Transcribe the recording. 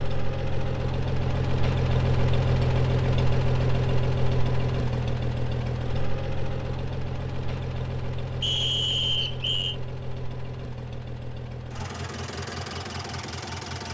(no speech)